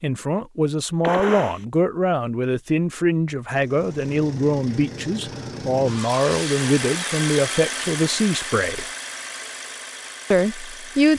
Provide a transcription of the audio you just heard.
In front was a small lawn girt round with a thin fringe of haggard and ill-grown beeches, all gnarled and withered from the effects of the sea spray. "Sir, you